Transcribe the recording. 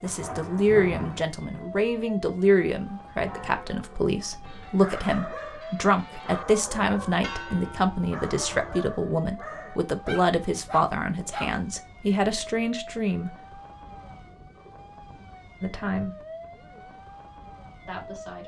"This is delirium, gentlemen, raving delirium," cried the captain of police. "Look at him, drunk at this time of night in the company of a disreputable woman, with the blood of his father on his hands. He had a strange dream." The time. That beside